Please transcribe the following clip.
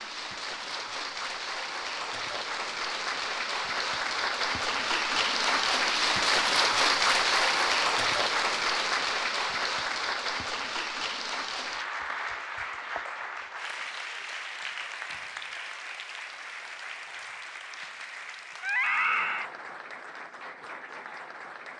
(no speech)